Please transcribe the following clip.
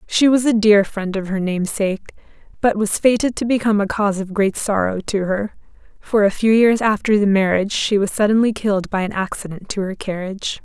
She was a dear friend of her namesake, but was fated to become a cause of great sorrow to her, for a few years after the marriage she was suddenly killed by an accident to her carriage.